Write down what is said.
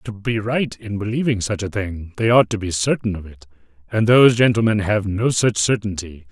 To be right in believing such a thing, they ought to be certain of it, and those gentlemen have no such certainty.